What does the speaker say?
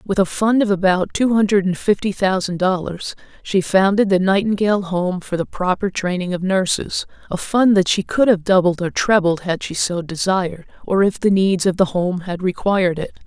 With a fund of about $250,000, she founded the Nightingale Home for the Proper Training of Nurses, a fund that she could have doubled or trebled had she so desired, or if the needs of the home had required it.